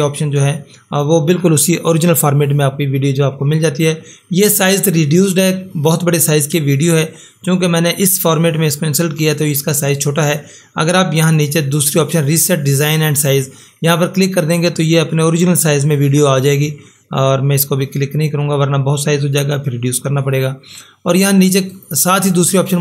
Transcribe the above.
Option जो है वो बिल्कुल उसी ओरिजिनल फॉर्मेट में आपकी वीडियो जो आपको मिल जाती है। ये साइज़ रिड्यूस्ड है, बहुत बड़े साइज़ की वीडियो है, क्योंकि मैंने इस फॉर्मेट में इसको इंसर्ट किया तो इसका साइज़ छोटा है। अगर आप यहाँ नीचे दूसरी option reset design and size यहाँ पर क्लिक कर देंगे तो ये अपने ओरिजिनल साइज़ में वीडियो आ जाएगी। और मैं इसको भी क्लिक नहीं करूँगा वरना बहुत साइज़ हो जाएगा, फिर रिड्यूस करना पड़ेगा। और यहाँ नीचे साथ ही दूसरी ऑप्शन